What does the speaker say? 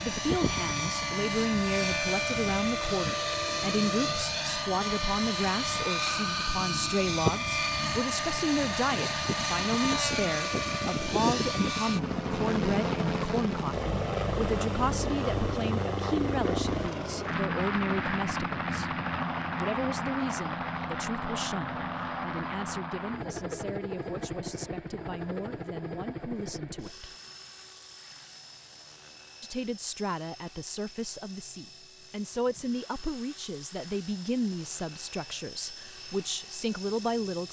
The field hands laboring near had collected around the quarter, and in groups, squatted upon the grass or seated upon stray logs, were discussing their diet, by no means spare, of hog and hominy, cornbread and corn coffee, with a jocosity that proclaimed a keen relish of these, their ordinary comestibles. Whatever was the reason, the truth was shown, and an answer given, the sincerity of which was suspected by more than one who listened to it. Agitated strata at the surface of the sea, and so it's in the upper reaches that they begin these substructures, which sink little by little